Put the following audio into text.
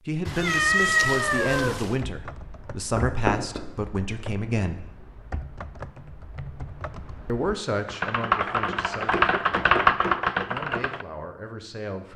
She had been dismissed towards the end of the winter. The summer passed, but winter came again. There were such among the French disciples. No Mayflower ever sailed